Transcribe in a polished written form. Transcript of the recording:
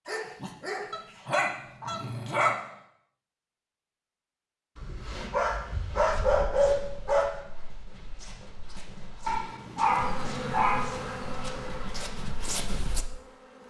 (no speech)